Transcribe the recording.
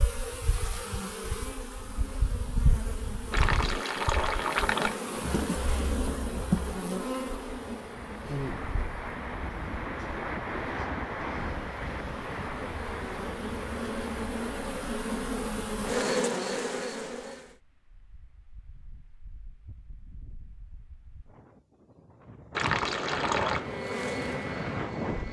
(no speech)